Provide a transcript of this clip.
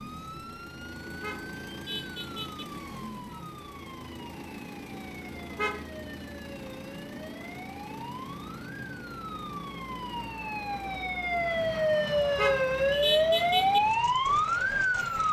(no speech)